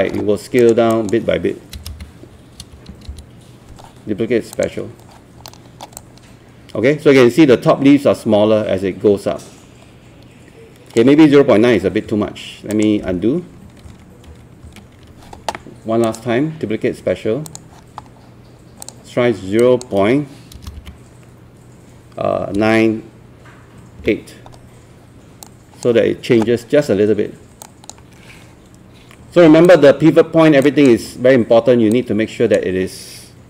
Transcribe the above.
It will scale down bit by bit. Duplicate special. Okay, so you can see the top leaves are smaller as it goes up. Okay, maybe 0.9 is a bit too much. Let me undo. One last time, duplicate special. Let's try 0.98 so that it changes just a little bit. So remember, the pivot point, everything is very important. You need to make sure that it is